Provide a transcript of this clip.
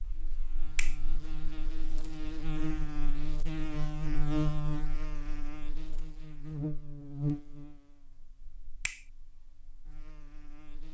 (no speech)